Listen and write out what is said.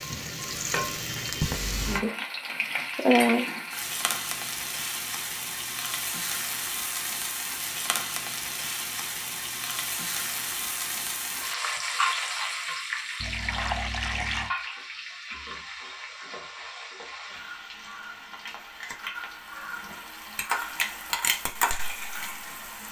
(no speech)